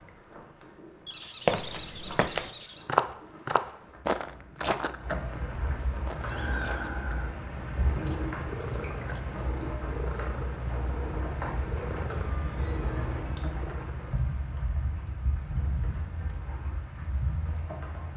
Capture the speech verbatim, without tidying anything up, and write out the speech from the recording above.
(no speech)